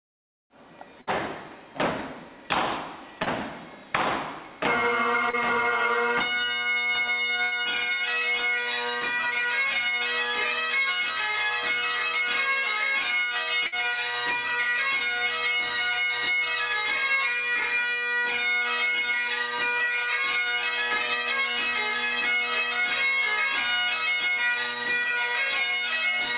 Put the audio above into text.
(no speech)